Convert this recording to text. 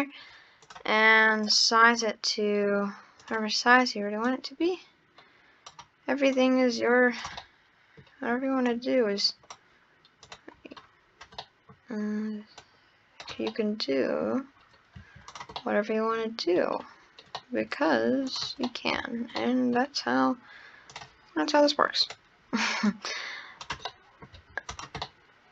and size it to whatever size you really want it to be. Everything is your, whatever you want to do is, you can do whatever you want to do because you can, and that's how this works.